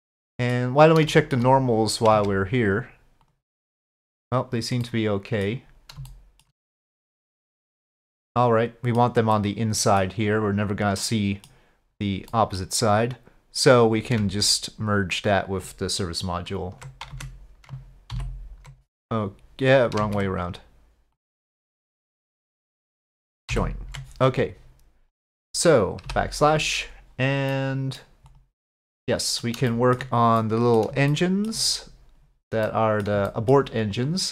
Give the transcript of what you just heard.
And why don't we check the normals while we're here? Well, they seem to be okay. Alright, we want them on the inside here. We're never going to see the opposite side. So we can just merge that with the service module. Oh, yeah, wrong way around. Join. Okay. So, backslash, and yes, we can work on the little engines that are the abort engines.